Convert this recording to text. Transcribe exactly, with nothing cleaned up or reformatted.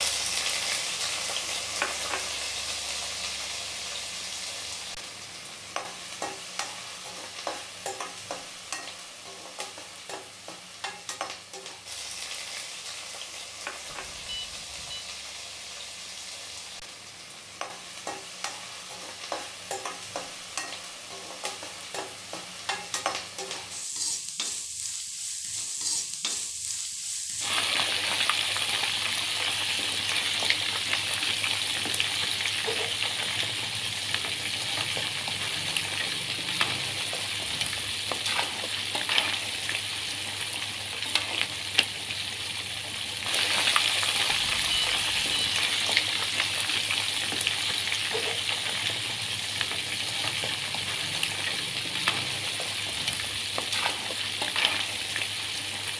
(no speech)